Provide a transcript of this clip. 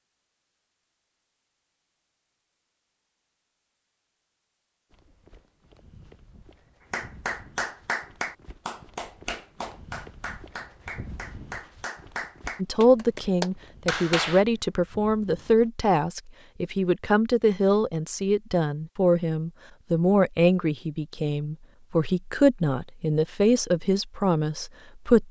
and told the king that he was ready to perform the third task if he would come to the hill and see it done for him. The more angry he became, for he could not, in the face of his promise, put